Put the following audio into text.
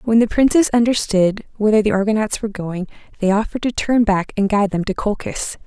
When the princes understood whither the Argonauts were going, they offered to turn back and guide them to Colchis.